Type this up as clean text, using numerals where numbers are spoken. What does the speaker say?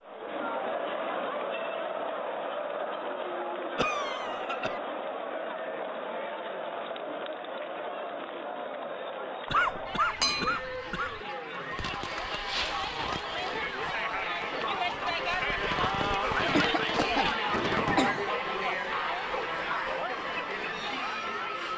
(no speech)